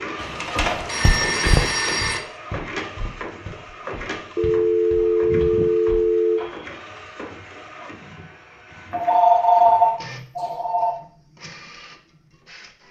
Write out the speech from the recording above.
(no speech)